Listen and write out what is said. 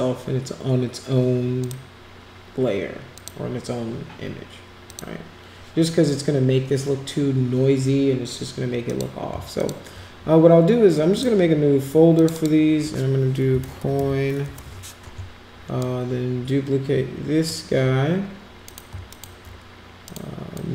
itself and it's on its own layer or on its own image, right? Just because it's going to make this look too noisy and it's just going to make it look off. So what I'll do is I'm just going to make a new folder for these, and I'm going to do coin, then duplicate this guy,